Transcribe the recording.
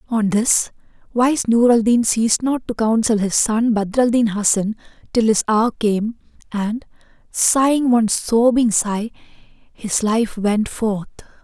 On this, wise Nur al-Din ceased not to counsel his son Badr al-Din Hasan till his hour came, and, sighing one sobbing sigh, his life went forth.